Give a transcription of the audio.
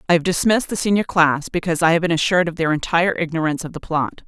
I have dismissed the senior class because I have been assured of their entire ignorance of the plot.